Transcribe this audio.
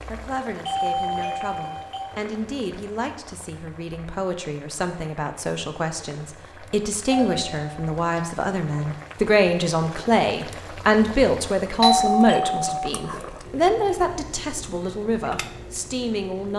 Her cleverness gave him no trouble, and indeed he liked to see her reading poetry or something about social questions. It distinguished her from the wives of other men. The Grange is on clay, and built where the castle moat must have been. Then there's that detestable little river, steaming all night.